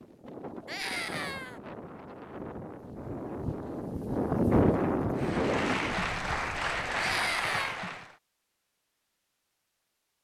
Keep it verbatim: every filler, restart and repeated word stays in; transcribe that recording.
(no speech)